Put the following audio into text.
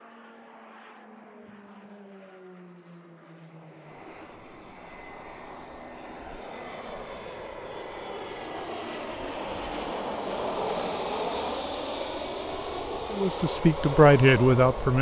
Was to speak to Brighthead without permission.